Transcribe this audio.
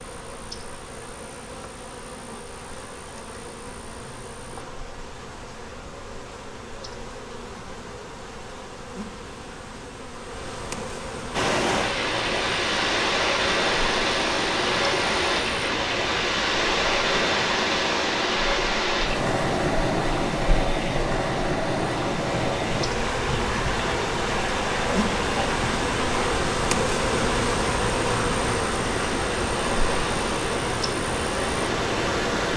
(no speech)